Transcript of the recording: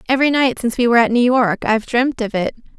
Every night since we were at New York, I've dreamt of it.